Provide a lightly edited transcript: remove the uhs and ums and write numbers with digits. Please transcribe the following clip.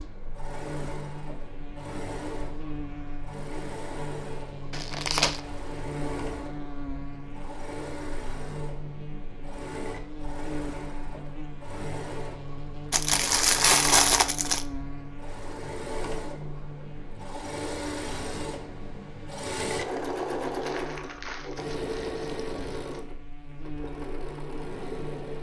(no speech)